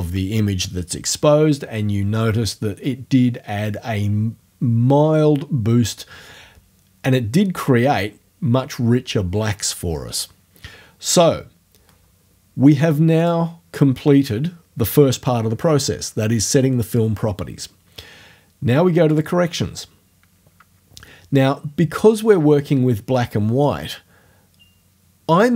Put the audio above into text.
of the image that's exposed, and you notice that it did add a mild boost, and it did create much richer blacks for us. So we have now completed the first part of the process, that is setting the film properties. Now we go to the corrections. Now, because we're working with black and white, I'm